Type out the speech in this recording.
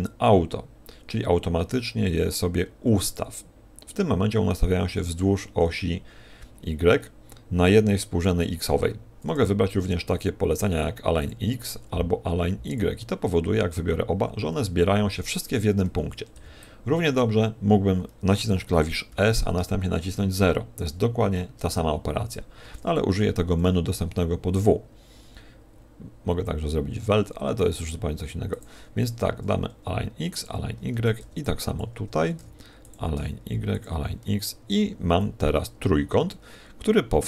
auto, czyli automatycznie je sobie ustaw. W tym momencie one ustawiają się wzdłuż osi Y na jednej współrzędnej x-owej. Mogę wybrać również takie polecenia jak Align X albo Align Y i to powoduje, jak wybiorę oba, że one zbierają się wszystkie w jednym punkcie. Równie dobrze mógłbym nacisnąć klawisz S, a następnie nacisnąć 0. To jest dokładnie ta sama operacja, ale użyję tego menu dostępnego pod W. Mogę także zrobić Welt, ale to jest już zupełnie coś innego. Więc tak, damy Align X, Align Y i tak samo tutaj Align Y, Align X i mam teraz trójkąt, który powstał